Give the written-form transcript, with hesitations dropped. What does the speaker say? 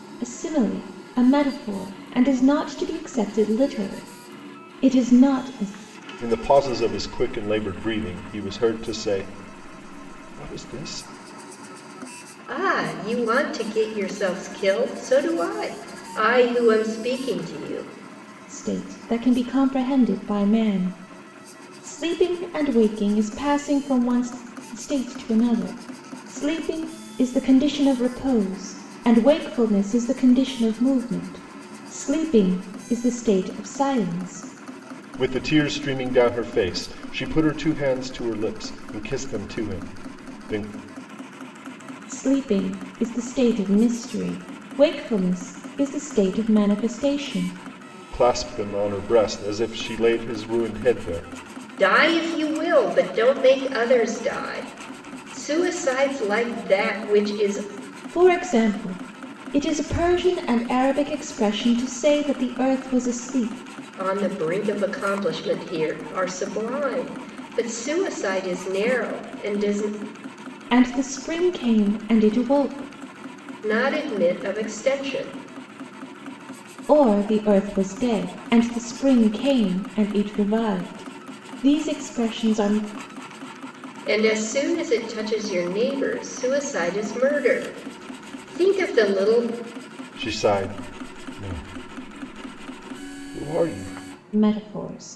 a simile, a metaphor, and is not to be accepted literally. It is not In the pauses of his quick and labored breathing, he was heard to say, "What is this?" "Ah, you want to get yourselves killed? So do I who am speaking to you." State that can be comprehended by man. Sleeping and waking is passing from one state to another. Sleeping is the condition of repose, and wakefulness is the condition of movement. Sleeping is the state of silence. With the tears streaming down her face, she put her 2 hands to her lips and kissed them to him. Then, sleeping is the state of mystery. Wakefulness is the state of manifestation. Clasped them on her breast as if she laid his ruined head there. Die if you will, but don't make others die. Suicides like that which is... For example, it is a Persian and Arabic expression to say that the earth was asleep. On the brink of accomplishment here are sublime, but suicide is narrow and doesn't... And the spring came and it awoke. Not admit of extension. Or the earth was dead, and the spring came and it revived. These expressions are... And as soon as it touches your neighbor, suicide is murder. Think of the little... She sighed. No. Who are you? Metaphors.